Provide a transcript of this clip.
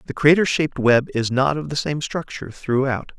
The crater-shaped web is not of the same structure throughout.